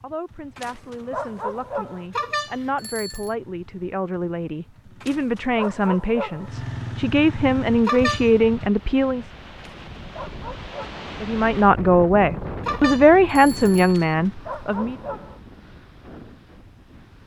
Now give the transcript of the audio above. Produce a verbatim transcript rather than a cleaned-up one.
Although Prince Vasily listens reluctantly, and not very politely to the elderly lady, even betraying some impatience, she gave him an ingratiating and appealing that he might not go away. He was a very handsome young man, of medium